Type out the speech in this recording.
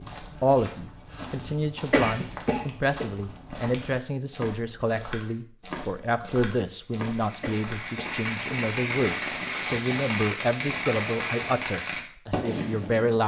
All of you continued to plan impressively and addressing the soldiers collectively, for after this we may not be able to exchange another word, so remember every syllable I utter, as if your very